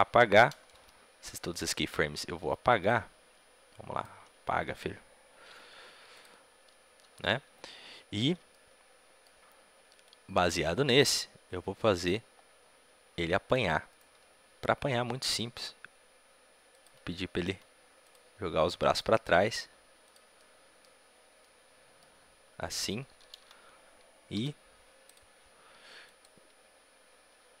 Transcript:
apagar. Todos esses keyframes eu vou apagar. Vamos lá, apaga, filho. Né? E baseado nesse, eu vou fazer ele apanhar. Para apanhar, muito simples. Vou pedir para ele jogar os braços para trás. Assim. E